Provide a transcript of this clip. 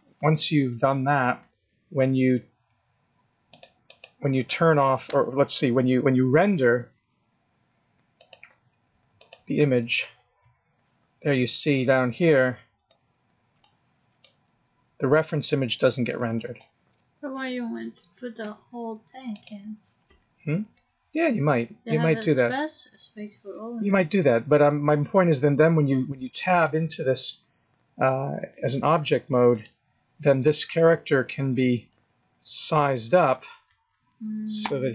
once you've done that, when you turn off, or let's see, when you render the image, there you see down here, the reference image doesn't get rendered. But why you want to put the whole tank in? Yeah, you might. You might do that. Space for all you might do that, but my point is then when you tab into this as an object mode, then this character can be sized up so that